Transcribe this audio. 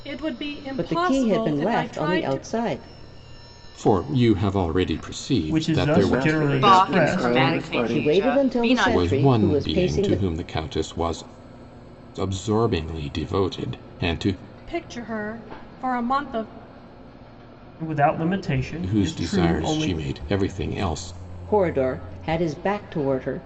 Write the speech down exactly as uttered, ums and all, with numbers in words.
It would be impossible. But the key had been left on the outside. For you have already perceived Which is that there was generally He waited until the sentry, was one who was being to the... whom the Countess was absorbingly devoted, and to picture her for a month of without limitation, whose desires she made everything else. Corridor had his back toward her,